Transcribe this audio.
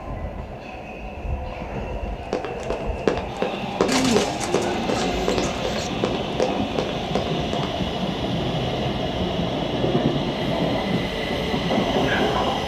(no speech)